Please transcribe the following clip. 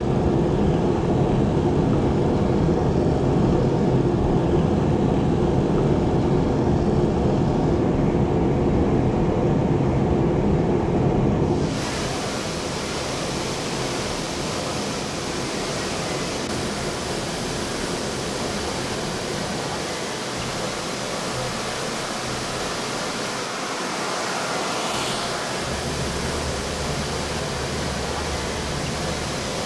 (no speech)